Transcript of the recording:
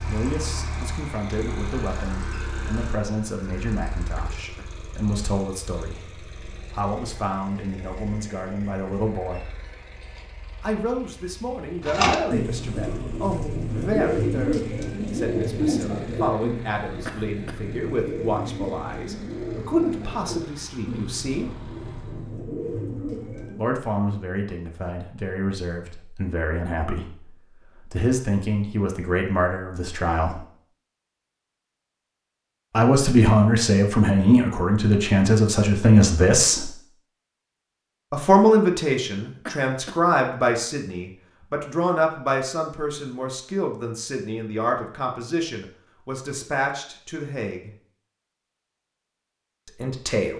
Milius was confronted with the weapon in the presence of Major Mackintosh and was told its story, how it was found in the nobleman's garden by the little boy. I rose this morning very early, Mr. Bell. Oh, very early, said Miss Priscilla, following Adam's bladed figure with watchful eyes. Couldn't possibly sleep, you see. Lord Fawn was very dignified, very reserved, and very unhappy. To his thinking, he was the great martyr of this trial. I was to be hung or saved from hanging according to the chances of such a thing as this? A formal invitation, transcribed by Sidney, but drawn up by some person more skilled than Sidney in the art of composition, was dispatched to The Hague. Entail.